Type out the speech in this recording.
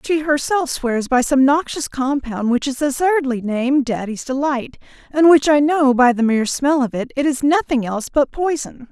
She herself swears by some noxious compound which is absurdly named Daddy's Delight, and which I know by the mere smell of it is nothing else but poison.